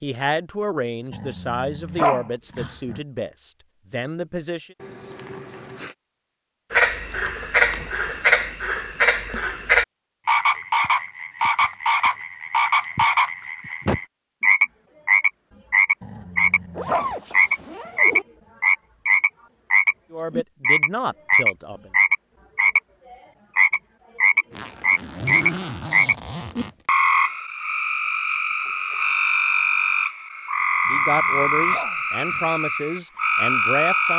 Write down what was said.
He had to arrange the size of the orbits that suited best, then the position. The orbit did not tilt up and he got orders and promises and drafts on